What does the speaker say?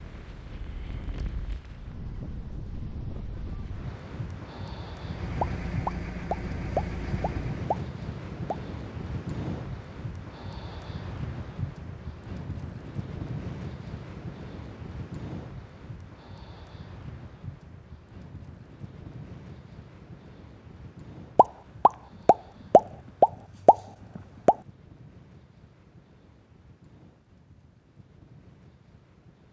(no speech)